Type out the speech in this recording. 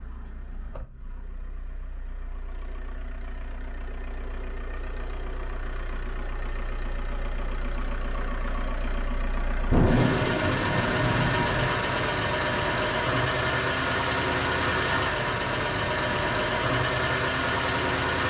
(no speech)